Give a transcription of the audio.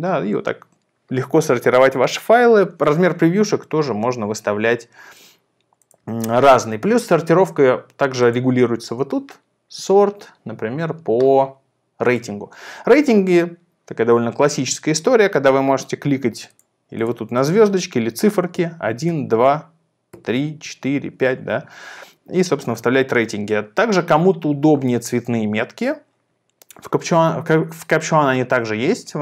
Да, и вот так легко сортировать ваши файлы. Размер превьюшек тоже можно выставлять разный. Плюс сортировка также регулируется вот тут. Сорт, например, по рейтингу. Рейтинги — такая довольно классическая история, когда вы можете кликать или вот тут на звездочки, или циферки 1, 2, 3, 4, 5, да, и, собственно, вставлять рейтинги. Также кому-то удобнее цветные метки. В Caption они также есть.